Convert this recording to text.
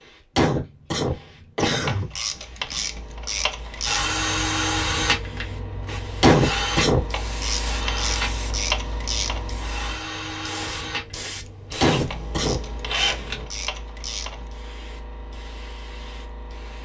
(no speech)